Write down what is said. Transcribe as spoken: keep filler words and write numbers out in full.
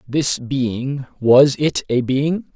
This being, was it a being?